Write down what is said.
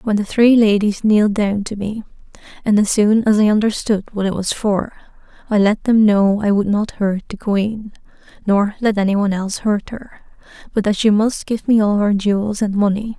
when the 3 ladies kneeled down to me, and as soon as I understood what it was for, I let them know I would not hurt the queen, nor let anyone else hurt her, but that she must give me all her jewels and money,